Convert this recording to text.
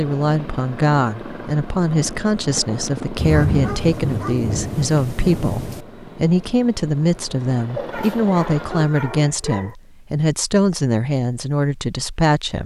He relied upon God and upon his consciousness of the care he had taken of these, his own people. And he came into the midst of them, even while they clamored against him, and had stones in their hands in order to dispatch him.